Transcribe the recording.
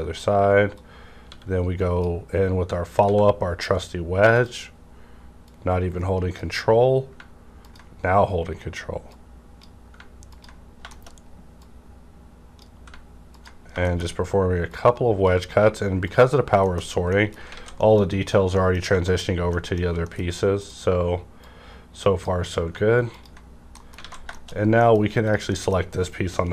Other side. Then we go in with our follow-up, our trusty wedge. Not even holding control. Now holding control. And just performing a couple of wedge cuts, and because of the power of sorting, all the details are already transitioning over to the other pieces, so far so good. And now we can actually select this piece on